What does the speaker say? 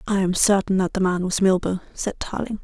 "I am certain that the man was Milburgh," said Tarling.